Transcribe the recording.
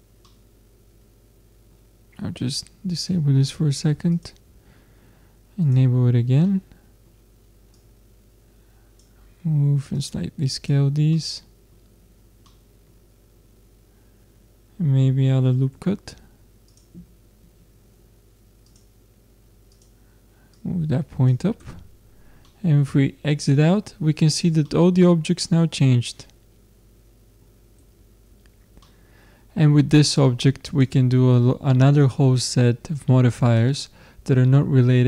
I'll just disable this for a second, enable it again, move and slightly scale these, and maybe add a loop cut. Move that point up, and if we exit out, we can see that all the objects now changed. And with this object we can do another whole set of modifiers that are not related